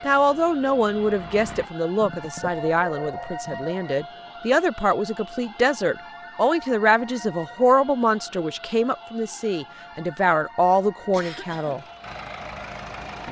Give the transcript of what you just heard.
Now, although no one would have guessed it from the look at the side of the island where the prince had landed, the other part was a complete desert, owing to the ravages of a horrible monster which came up from the sea and devoured all the corn and cattle.